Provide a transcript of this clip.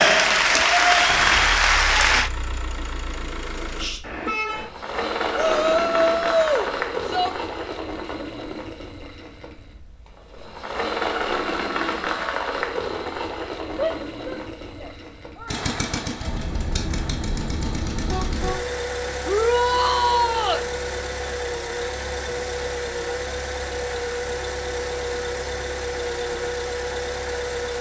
(no speech)